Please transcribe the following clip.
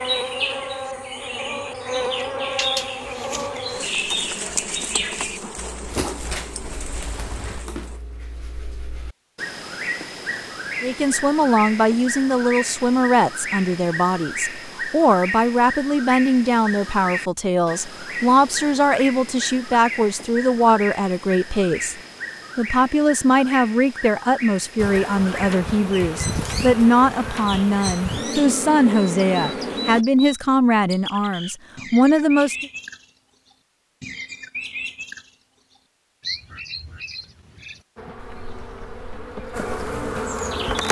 They can swim along by using the little swimmerettes under their bodies, or by rapidly bending down their powerful tails. Lobsters are able to shoot backwards through the water at a great pace. The populace might have wreaked their utmost fury on the other Hebrews, but not upon Nun, whose son Hosea had been his comrade in arms. One of the most